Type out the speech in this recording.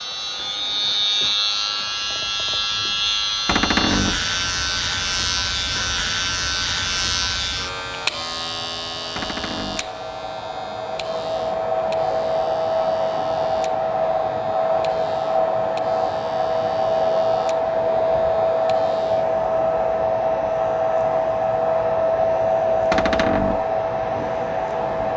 (no speech)